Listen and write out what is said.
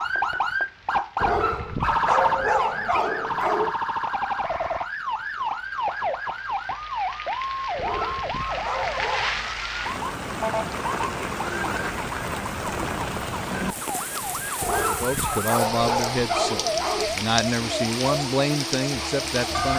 Folks, but I'm Bob the Headset, and I've never seen one blame thing except that funny